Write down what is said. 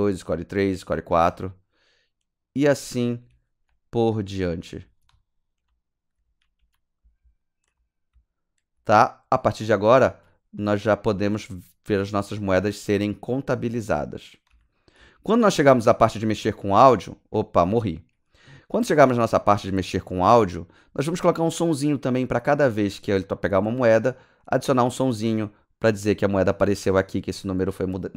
2, score 3, score 4 e assim por diante. Tá? A partir de agora, nós já podemos ver as nossas moedas serem contabilizadas. Quando nós chegarmos à parte de mexer com áudio... Opa, morri. Quando chegarmos na nossa parte de mexer com áudio, nós vamos colocar um sonzinho também para cada vez que ele pegar uma moeda, adicionar um sonzinho para dizer que a moeda apareceu aqui, que esse número foi